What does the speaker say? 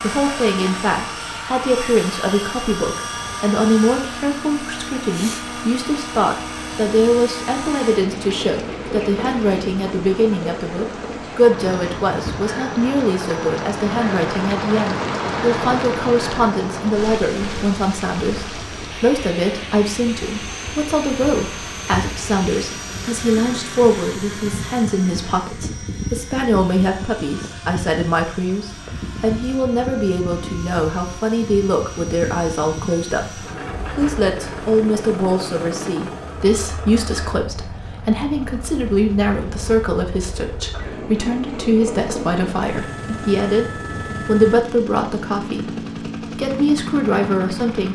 The whole thing, in fact, had the appearance of a copybook, and on a more careful scrutiny, Eustace thought that there was ample evidence to show that the handwriting at the beginning of the book, good though it was not nearly so good as the handwriting at the end. "You'll find your correspondence in the library," went on Saunders. "Most of it I've seen to." "What's on the roll?" asked Saunders, as he lounged forward with his hands in his pockets. "A spaniel may have puppies," I said in my prayers, "and he will never be able to know how funny they look with their eyes all closed up. Please let old Mr. Bolsover see." This Eustace closed, and having considerably narrowed the circle of his search, returned to his desk by the fire. He added, when the butler brought the coffee, "Get me a screwdriver or something.